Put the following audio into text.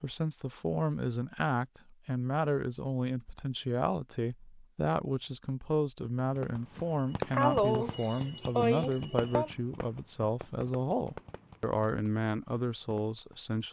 For since the form is an act, and matter is only in potentiality, that which is composed of matter and form cannot be the form of another by virtue of itself as a whole. There are in man other souls essentially